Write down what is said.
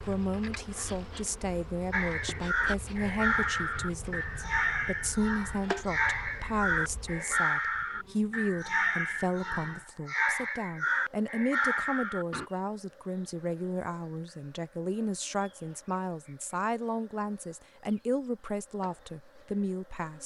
For a moment he sought to stay their emerge by pressing a handkerchief to his lips, but soon his hand dropped, powerless, to his side. He reeled and fell upon the floor. Sat down, and amid the Commodore's growls at Grim's irregular hours, and Jacquelina's shrugs and smiles and sidelong glances and ill-repressed laughter, the meal passed.